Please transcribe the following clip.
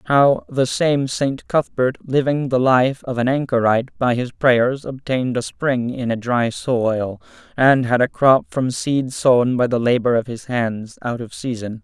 how the same St. Cuthbert, living the life of an anchorite, by his prayers obtained a spring in a dry soil, and had a crop from seed sown by the labor of his hands out of season.